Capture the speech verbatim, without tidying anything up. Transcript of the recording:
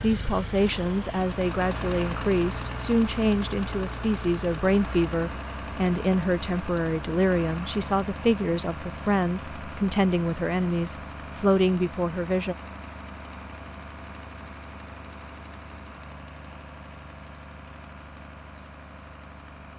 These pulsations, as they gradually increased, soon changed into a species of brain fever, and in her temporary delirium she saw the figures of her friends, contending with her enemies, floating before her vision.